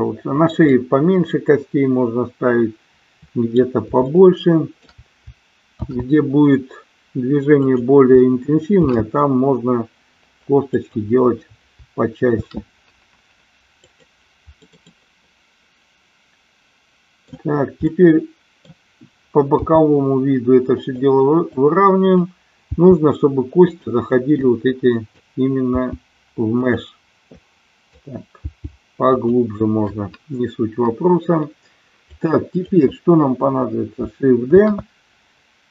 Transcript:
На шее поменьше костей можно ставить, где-то побольше. Где будет движение более интенсивное, там можно косточки делать почаще. Так, теперь по боковому виду это все дело выравниваем. Нужно, чтобы кости заходили вот эти именно в меш. Так, поглубже можно, не суть вопроса. Так, теперь что нам понадобится? Shift D.